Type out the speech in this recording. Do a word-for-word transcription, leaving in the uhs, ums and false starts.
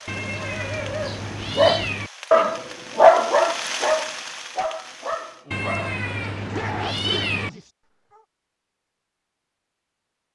(no speech)